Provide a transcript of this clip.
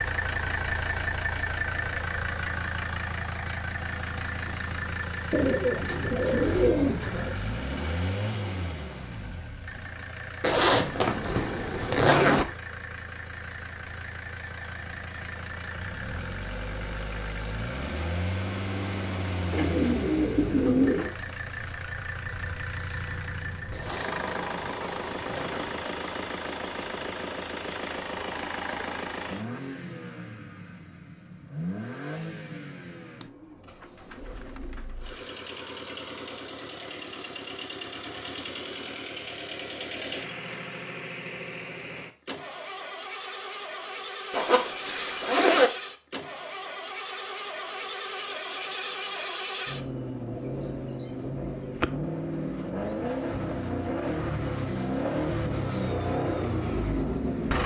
(no speech)